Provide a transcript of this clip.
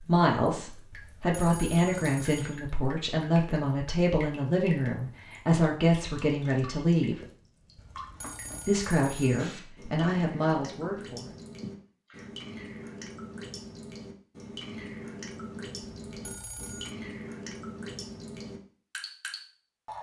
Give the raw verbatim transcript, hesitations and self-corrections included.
Miles had brought the anagrams in from the porch and left them on a table in the living room as our guests were getting ready to leave. This crowd here, and I have Miles' word for it,